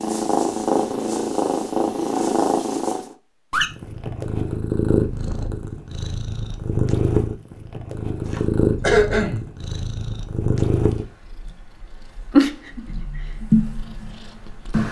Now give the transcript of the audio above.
(no speech)